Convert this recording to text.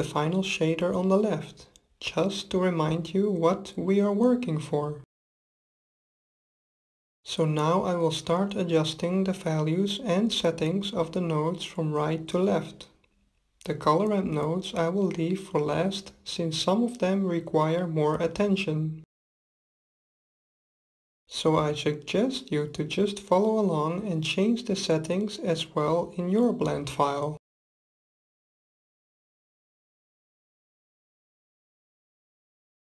the final shader on the left, just to remind you what we are working for. So now I will start adjusting the values and settings of the nodes from right to left. The color ramp nodes I will leave for last, since some of them require more attention. So I suggest you to just follow along and change the settings as well in your blend file.